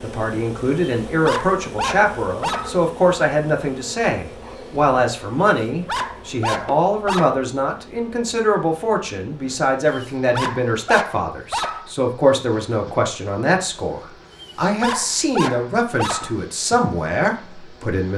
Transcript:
The party included an irreproachable chaperone, so of course I had nothing to say. While as for money, she had all of her mother's not inconsiderable fortune, besides everything that had been her stepfather's, so of course there was no question on that score. "I have seen a reference to it somewhere," put in